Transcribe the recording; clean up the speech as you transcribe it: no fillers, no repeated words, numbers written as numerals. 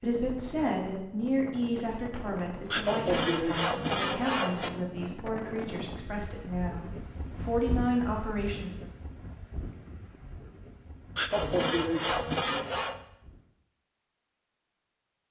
It has been said that mere ease after torment is delight after time, and the countenances of these poor creatures expressed it now. 49 operations were